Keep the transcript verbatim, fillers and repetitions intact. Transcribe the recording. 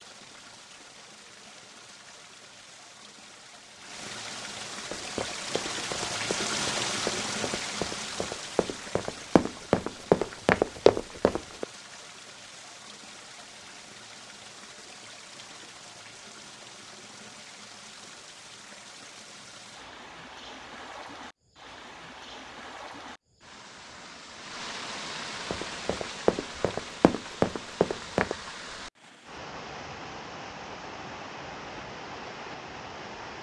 (no speech)